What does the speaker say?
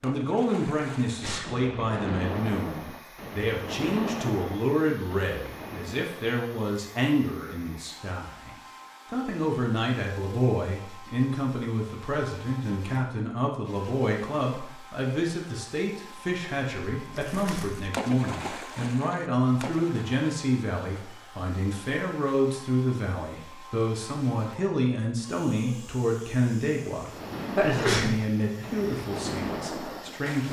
From the golden brightness displayed by them at noon, they have changed to a lurid red, as if there was anger in the sky. Stopping overnight at Lavoy, in company with the president and captain of the Lavoy Club, I visit the state fish hatchery at Mumford next morning and ride on through the Genesee Valley, finding fair roads through the valley, though somewhat hilly and stony toward Canandaigua, passing me amid beautiful scenes, strangely